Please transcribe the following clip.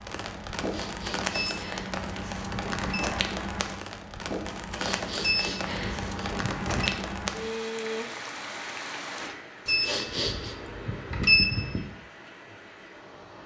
(no speech)